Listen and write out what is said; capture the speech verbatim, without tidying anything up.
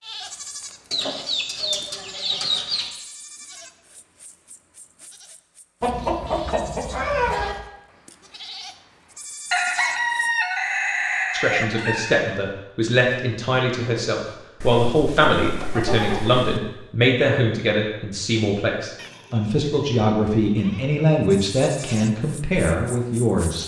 Discretions of her stepmother was left entirely to herself, while the whole family, returning to London, made their home together in Seymour Place. On physical geography in any language that can compare with yours.